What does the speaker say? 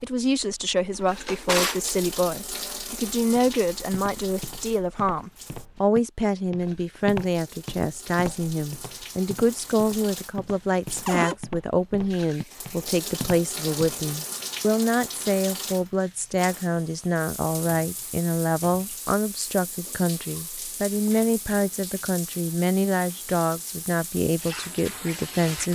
It was useless to show his wrath before this silly boy. He could do no good and might do a deal of harm. Always pet him and be friendly after chastising him, and a good scolding with a couple of light smacks with open hand will take the place of a whipping. We'll not say a full-blood staghound is not all right in a level, unobstructed country, but in many parts of the country many large dogs would not be able to get through the fences